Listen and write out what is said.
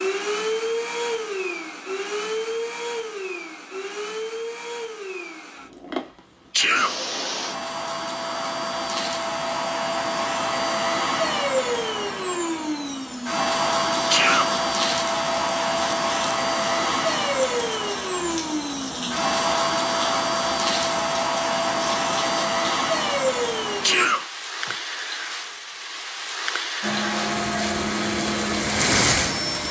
(no speech)